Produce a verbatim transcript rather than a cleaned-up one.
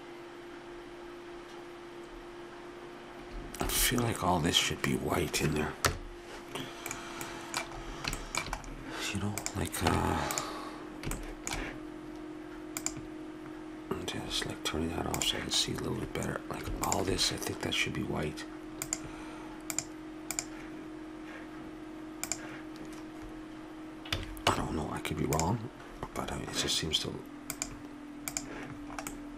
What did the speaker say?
I feel like all this should be white in there. You know, like, uh, just like turning that off so I can see a little bit better. Like all this, I think that should be white. I don't know, I could be wrong, but I mean, it just seems to